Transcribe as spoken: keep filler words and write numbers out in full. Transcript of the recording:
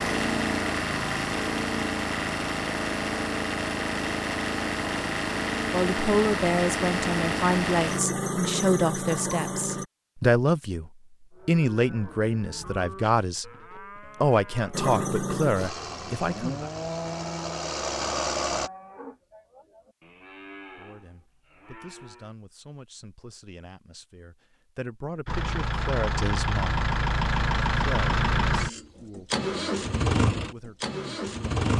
While the polar bears went on their hind legs and showed off their steps. And I love you. Any latent grayness that I've got is... Oh, I can't talk, but Clara, if I come back... But this was done with so much simplicity and atmosphere that it brought a picture of Clara to his mind. Clara, cool, with her